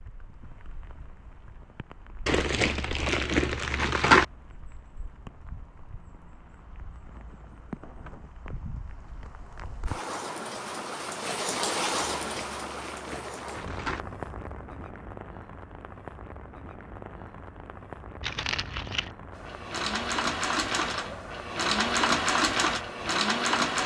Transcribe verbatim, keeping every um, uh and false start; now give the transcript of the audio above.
(no speech)